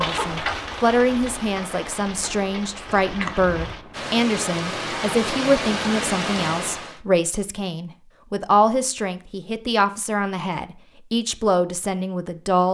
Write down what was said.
fluttering his hands like some strange, frightened bird. Anderson, as if he were thinking of something else, raised his cane. With all his strength, he hit the officer on the head, each blow descending with a dull,